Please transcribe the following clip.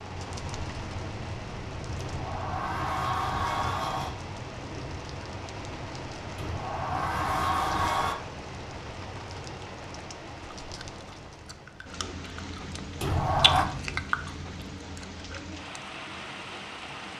(no speech)